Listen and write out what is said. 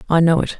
I know it.